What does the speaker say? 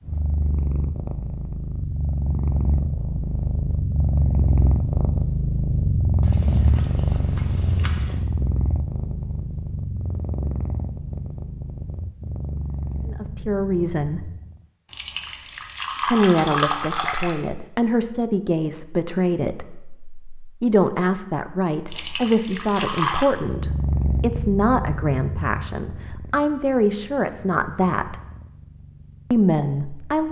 Of pure reason. Henrietta looked disappointed, and her steady gaze betrayed it. You don't ask that right, as if you thought it important. It's not a grand passion. I'm very sure it's not that. Men, I